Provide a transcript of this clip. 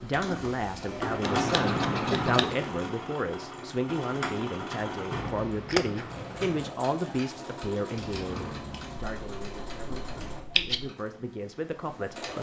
Down at last and out in the sun, we found Edward before us, swinging on a gate and chanting "For your pity," in which all the beasts appear in glory. Darjeeling is a traveling town, and every verse begins with the couplet